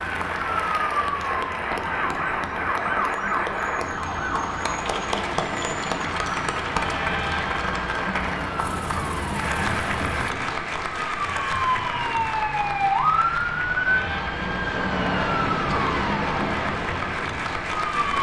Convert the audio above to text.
(no speech)